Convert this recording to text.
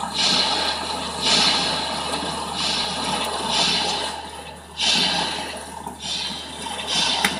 (no speech)